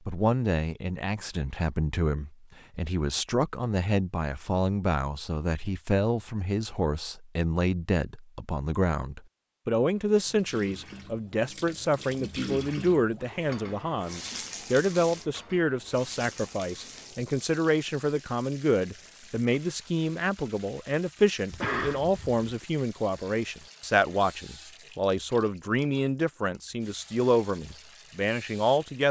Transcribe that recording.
But one day an accident happened to him, and he was struck on the head by a falling bough, so that he fell from his horse and lay dead upon the ground. But owing to the centuries of desperate suffering the people had endured at the hands of the Hans, there developed a spirit of self-sacrifice and consideration for the common good that made the scheme applicable and efficient in all forms of human cooperation. I sat watching, while a sort of dreamy indifference seemed to steal over me, vanishing altogether